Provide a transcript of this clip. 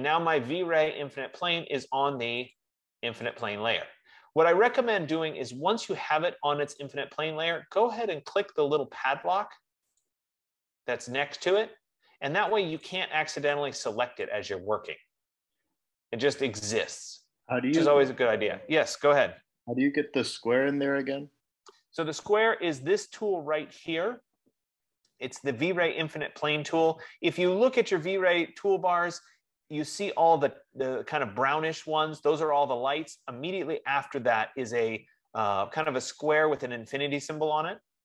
Now my V-Ray infinite plane is on the infinite plane layer. What I recommend doing is once you have it on its infinite plane layer, go ahead and click the little padlock that's next to it. And that way you can't accidentally select it as you're working. It just exists, which is always a good idea. Yes, go ahead. How do you get the square in there again? So the square is this tool right here. It's the V-Ray infinite plane tool. If you look at your V-Ray toolbars, you see all the kind of brownish ones. Those are all the lights. Immediately after that is a kind of a square with an infinity symbol on it.